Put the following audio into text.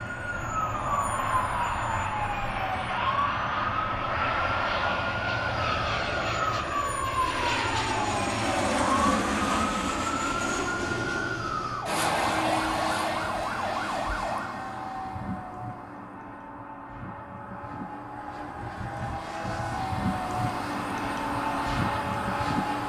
(no speech)